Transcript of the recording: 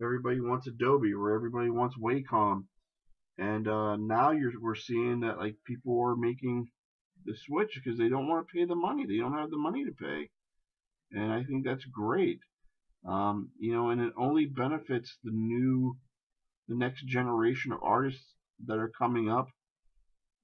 everybody wants Adobe, or everybody wants Wacom. And now we're seeing that like people are making the switch because they don't want to pay the money. They don't have the money to pay. And I think that's great. You know, and it only benefits the next generation of artists that are coming up.